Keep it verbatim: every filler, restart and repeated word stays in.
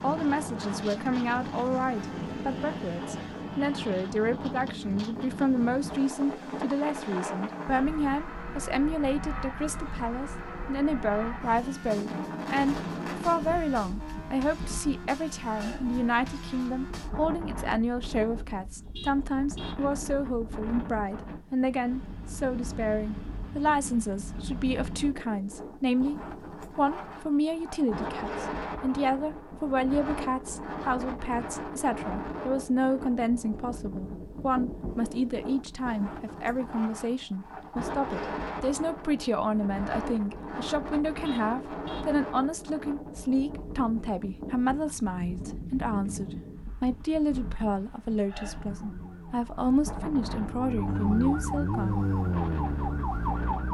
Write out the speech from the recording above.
All the messages were coming out all right, but backwards. Naturally, the reproduction would be from the most recent to the less recent. Birmingham has emulated the Crystal Palace, and in a barrel life is buried. And, for very long, I hope to see every town in the United Kingdom holding its annual show of cats. Sometimes he was so hopeful and bright, and again so despairing. The licenses should be of two kinds, namely, one for mere utility cats, and the other for valuable cats, household pets, et cetera. There was no condensing possible. One must either each time have every conversation, or stop it. There is no prettier ornament, I think, a shop window can have than an honest-looking, sleek Tom Tabby. Her mother smiled and answered, "My dear little pearl of a lotus blossom, I have almost finished embroidering your new silk gown."